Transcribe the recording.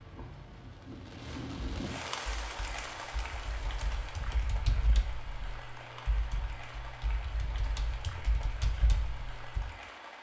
(no speech)